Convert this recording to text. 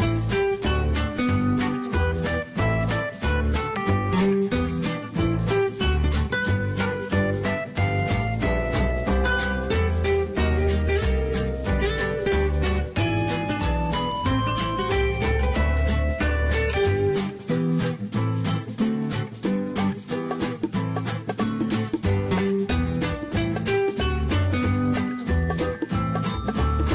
(no speech)